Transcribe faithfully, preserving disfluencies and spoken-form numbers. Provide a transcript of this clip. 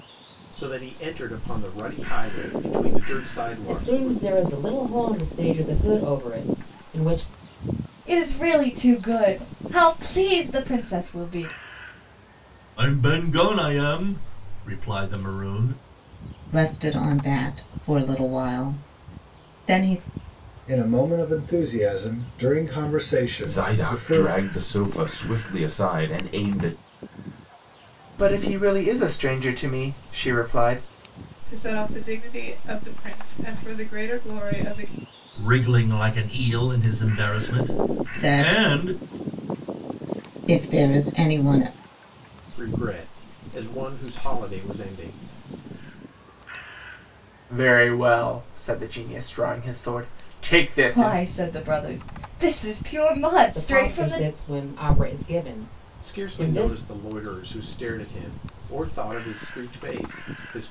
so that he entered upon the rutty highway between the dirt sidewalks. It seems there is a little hole in the stage with a hood over it, in which... It is really too good. How pleased the princess will be. I'm Ben Gunn, I am, replied the maroon. Rested on that for a little while. Then he... In a moment of enthusiasm, during conversation... Zydoc dragged the sofa swiftly aside and aimed it. But if he really is a stranger to me, she replied, to set off the dignity of the prince, and for the greater glory of the... Wriggling like an eel in his embarrassment. Said, and... If there is anyone... Regret, as one whose holiday was ending. Very well, said the genius, drawing his sword. Take this. Why, and... said the brothers, this is pure mud, the straight from the... sits when opera is given. Scarcely noticed the loiterers who stared at him, or thought of his streaked face, his